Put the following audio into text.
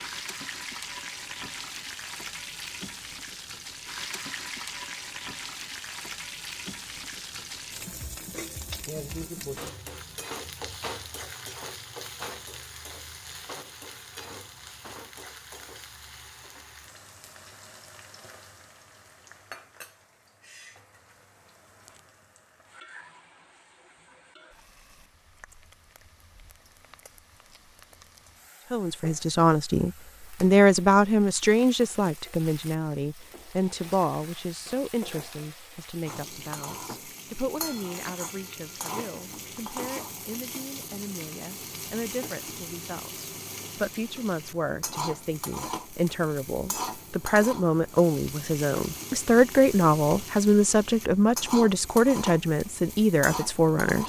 পেঁয়াজ দিয়েছি প্রচুর। For his dishonesty, and there is about him a strange dislike to conventionality and to law, which is so interesting as to make up the balance. To put what I mean out of reach of Khalil, compare Imogen and Amelia, and the difference will be felt. But future months were, to his thinking, interminable. The present moment only was his own. This third great novel has been the subject of much more discordant judgments than either of its forerunners.